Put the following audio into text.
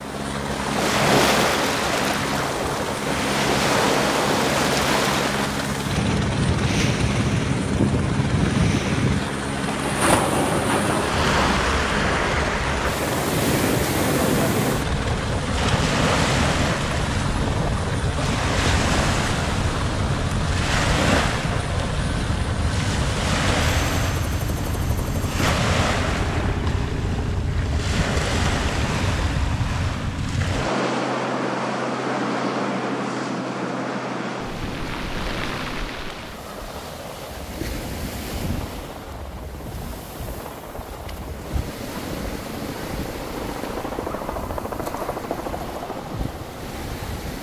(no speech)